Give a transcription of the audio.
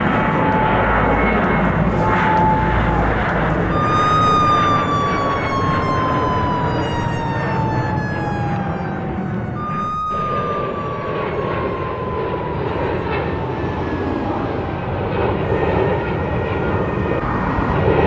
(no speech)